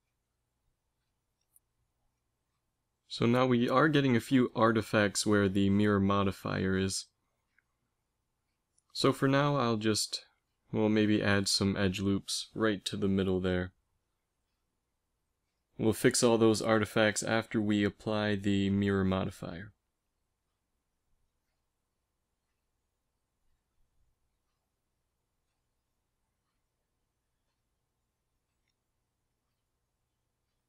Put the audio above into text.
So now we are getting a few artifacts where the mirror modifier is. So for now I'll just, well, maybe add some edge loops right to the middle there. We'll fix all those artifacts after we apply the mirror modifier.